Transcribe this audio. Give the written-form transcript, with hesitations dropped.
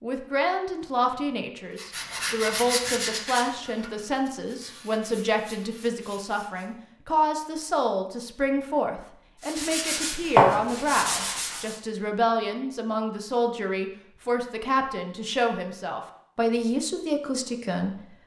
With grand and lofty natures, the revolts of the flesh and the senses, when subjected to physical suffering, cause the soul to spring forth, and make it appear on the brow, just as rebellions among the soldiery force the captain to show himself. By the use of the acousticon,